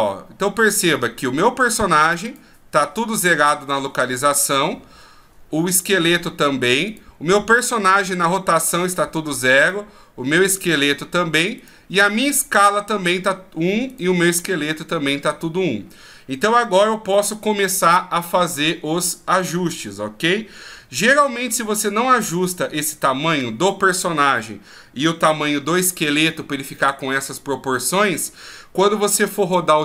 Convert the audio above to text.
Ó, então perceba que o meu personagem tá tudo zerado na localização, o esqueleto também, o meu personagem na rotação está tudo 0, o meu esqueleto também, e a minha escala também tá 1 e o meu esqueleto também tá tudo 1. Então agora eu posso começar a fazer os ajustes, ok? Geralmente, se você não ajusta esse tamanho do personagem e o tamanho do esqueleto para ele ficar com essas proporções, quando você for rodar o